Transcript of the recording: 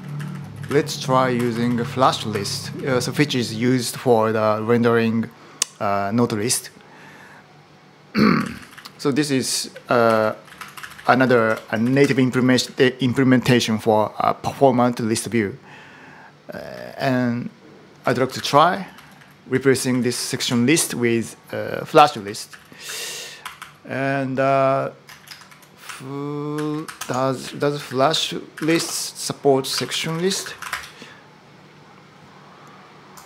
Let's try using a flash list, which is used for the rendering node list. So this is another native implementation for a performant list view. And I'd like to try replacing this section list with flash list. And does flash list support section list?